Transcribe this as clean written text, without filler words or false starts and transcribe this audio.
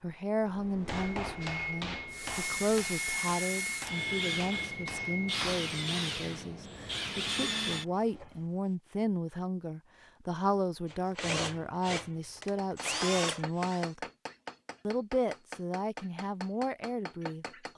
Her hair hung in tangles from her head. Her clothes were tattered, and through the rents her skin showed in many places. Her cheeks were white and worn thin with hunger. The hollows were dark under her eyes, and they stood out scared and wild. A little bit, so that I can have more air to breathe.